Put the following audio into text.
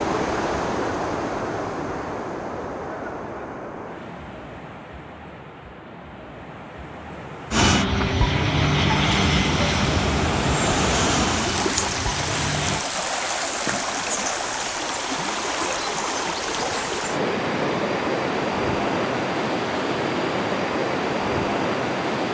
(no speech)